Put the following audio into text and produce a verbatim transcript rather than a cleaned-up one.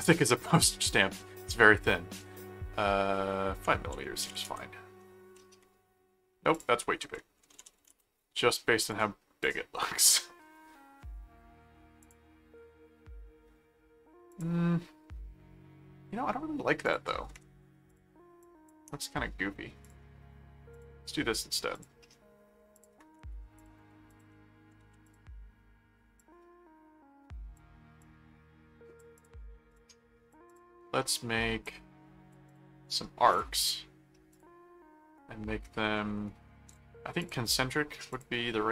thick as a postage stamp. It's very thin. Uh, five millimeters seems fine. Nope, that's way too big. Just based on how big it looks. Mm. You know, I don't really like that, though. That's kind of goofy. Let's do this instead. Let's make some arcs and make them, I think concentric would be the right